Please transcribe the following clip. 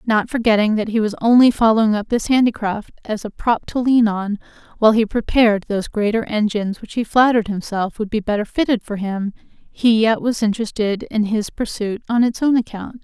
not forgetting that he was only following up this handicraft as a prop to lean on while he prepared those greater engines which he flattered himself would be better fitted for him. He yet was interested in his pursuit on its own account.